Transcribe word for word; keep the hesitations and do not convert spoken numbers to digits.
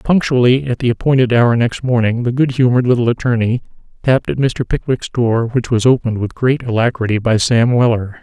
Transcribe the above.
Punctually at the appointed hour next morning, the good-humored little attorney tapped at Mister Pickwick's door, which was opened with great alacrity by Sam Weller.